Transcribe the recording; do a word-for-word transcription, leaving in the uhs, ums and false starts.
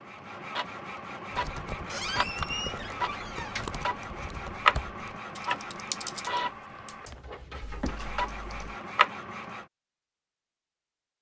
(no speech)